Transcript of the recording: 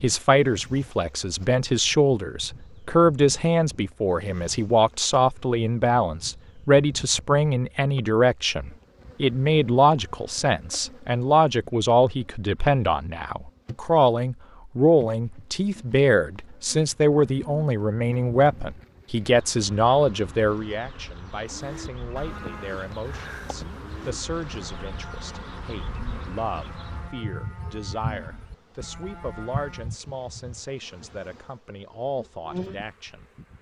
His fighter's reflexes bent his shoulders, curved his hands before him as he walked softly in balance, ready to spring in any direction. It made logical sense, and logic was all he could depend on now. Crawling, rolling, teeth bared, since they were the only remaining weapon. He gets his knowledge of their reaction by sensing lightly their emotions. The surges of interest, hate, love, fear, desire. The sweep of large and small sensations that accompany all thought and action.